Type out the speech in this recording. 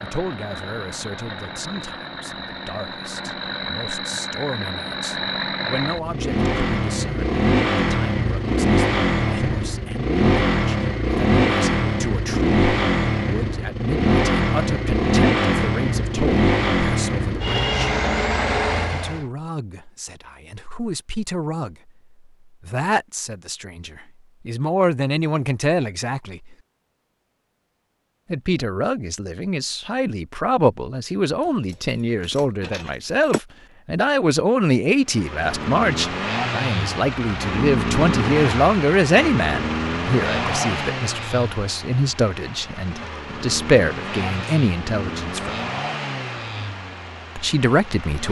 The tour-gatherer asserted that sometimes, in the darkest, most stormy nights, when no object could be discerned, the time brooks as endless and large, amazing to a tree, would at midnight, in utter contempt of the rates of toll, pass over the bridge. "Peter Rugg," said I, "and who is Peter Rugg?" "That," said the stranger, "is more than anyone can tell exactly. That Peter Rugg is living is highly probable, as he was only 10 years older than myself, and I was only 80 last March. I am as likely to live 20 years longer as any man." Here I perceived that Mr. Felt was in his dotage, and despaired of gaining any intelligence from him. She directed me to